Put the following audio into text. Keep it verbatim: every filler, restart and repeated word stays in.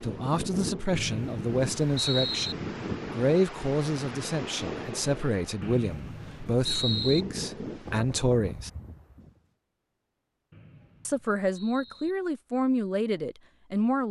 Till after the suppression of the Western insurrection, grave causes of dissension had separated William, both from Whigs and Tories. Philosopher has more clearly formulated it and more